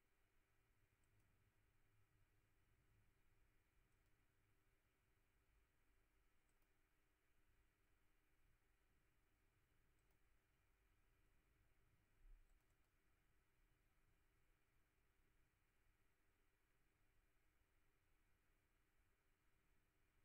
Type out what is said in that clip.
(no speech)